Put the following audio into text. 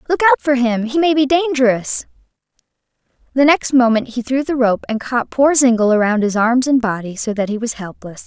Look out for him, he may be dangerous." The next moment he threw the rope and caught poor Zingle around his arms and body so that he was helpless.